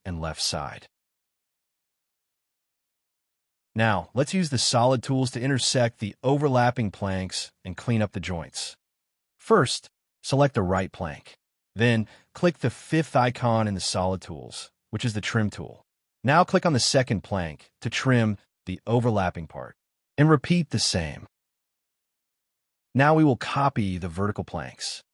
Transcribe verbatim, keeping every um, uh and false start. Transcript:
and left side. Now, let's use the solid tools to intersect the overlapping planks and clean up the joints. First, select the right plank. Then, click the fifth icon in the solid tools, which is the trim tool. Now click on the second plank to trim the overlapping part, and repeat the same. Now we will copy the vertical planks.